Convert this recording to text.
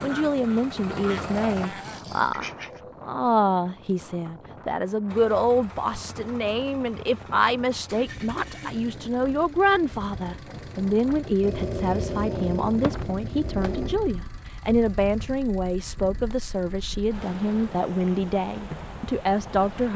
When Julia mentioned Edith's name, he said, "that is a good old Boston name, and if I mistake not, I used to know your grandfather." And then when Edith had satisfied him on this point, he turned to Julia, and in a bantering way spoke of the service she had done him that windy day. To ask Dr.